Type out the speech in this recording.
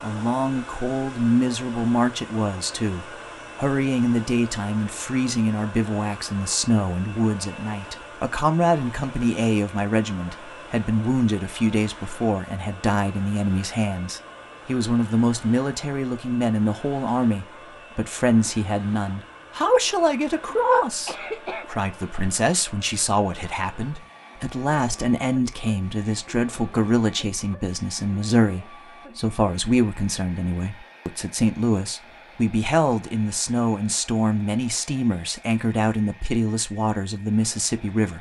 A long, cold, miserable march it was, too, hurrying in the daytime and freezing in our bivouacs in the snow and woods at night. A comrade in Company A of my regiment had been wounded a few days before and had died in the enemy's hands. He was one of the most military-looking men in the whole army, but friends he had none. "How shall I get across?" cried the princess when she saw what had happened. At last an end came to this dreadful guerrilla-chasing business in Missouri, so far as we were concerned anyway. At St. Louis, we beheld in the snow and storm many steamers anchored out in the pitiless waters of the Mississippi River.